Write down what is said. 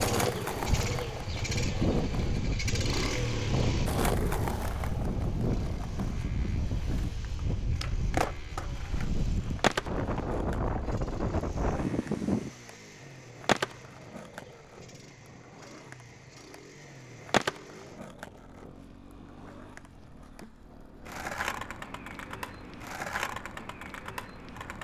(no speech)